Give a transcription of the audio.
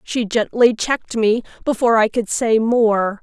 She gently checked me before I could say more.